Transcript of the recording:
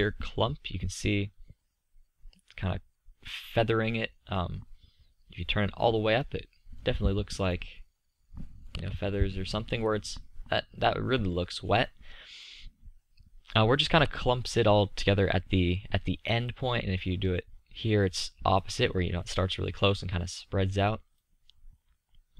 here, clump, you can see it's kind of feathering it. If you turn it all the way up, it definitely looks like, you know, feathers or something, where it's that really looks wet. Where it just kind of clumps it all together at the end point, and if you do it here, it's opposite, where, you know, it starts really close and kind of spreads out.